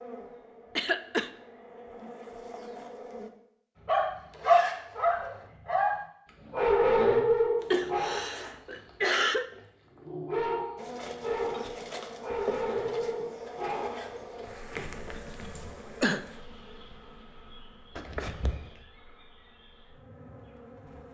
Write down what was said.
(no speech)